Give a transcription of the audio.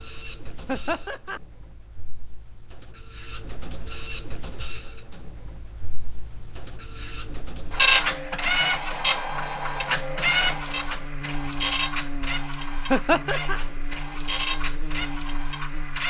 (no speech)